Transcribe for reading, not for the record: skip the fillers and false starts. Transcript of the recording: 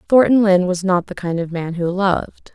Thornton Lynn was not the kind of man who loved.